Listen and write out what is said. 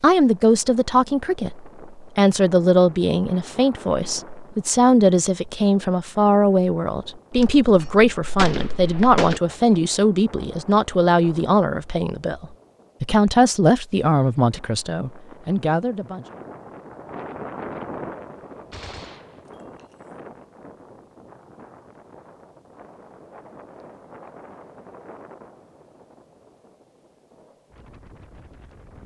"I am the ghost of the talking cricket," answered the little being in a faint voice that sounded as if it came from a faraway world. Being people of great refinement, they did not want to offend you so deeply as not to allow you the honor of paying the bill. The Countess left the arm of Monte Cristo and gathered a bunch of...